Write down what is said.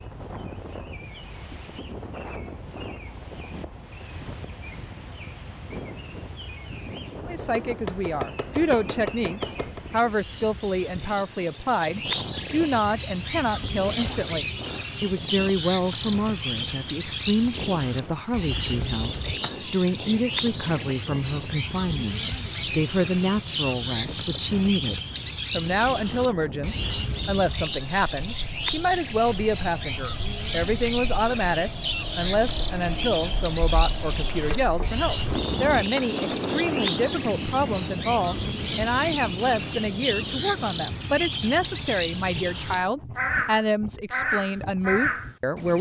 As psychic as we are, judo techniques, however skillfully and powerfully applied, do not and cannot kill instantly. It was very well for Margaret at the extreme quiet of the Harley Street house during Edith's recovery from her confinement gave her the natural rest which she needed. From now until emergence, unless something happened, she might as well be a passenger. Everything was automatic, unless and until some robot or computer yelled for help. There are many extremely difficult problems involved, and I have less than a year to work on them. But it's necessary, my dear child, Adams explained unmoved, where